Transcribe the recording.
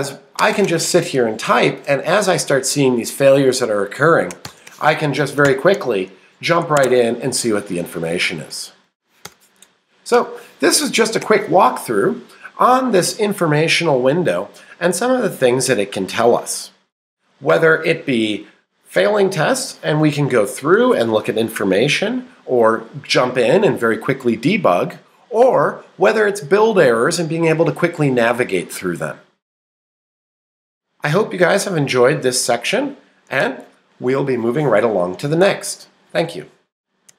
I can just sit here and type, and as I start seeing these failures that are occurring, I can just very quickly jump right in and see what the information is. So this is just a quick walkthrough on this informational window and some of the things that it can tell us. Whether it be failing tests, and we can go through and look at information, or jump in and very quickly debug, or whether it's build errors and being able to quickly navigate through them. I hope you guys have enjoyed this section, and we'll be moving right along to the next. Thank you.